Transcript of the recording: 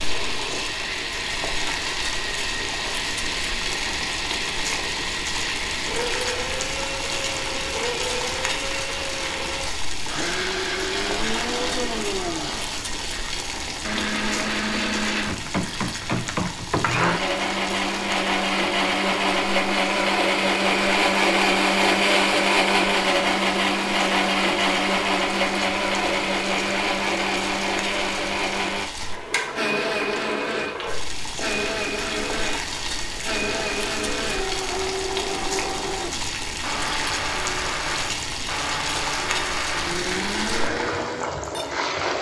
(no speech)